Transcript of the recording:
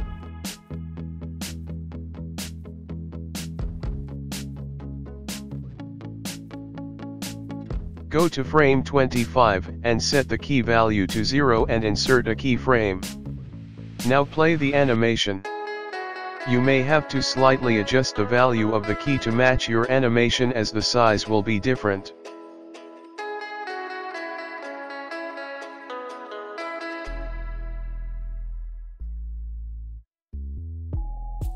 Go to frame 25 and set the key value to 0 and insert a keyframe. Now play the animation. You may have to slightly adjust the value of the key to match your animation as the size will be different.